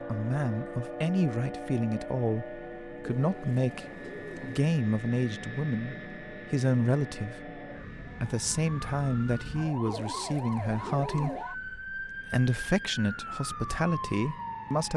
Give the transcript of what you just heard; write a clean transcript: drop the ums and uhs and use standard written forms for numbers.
a man of any right feeling at all could not make game of an aged woman, his own relative, at the same time that he was receiving her hearty and affectionate hospitality, must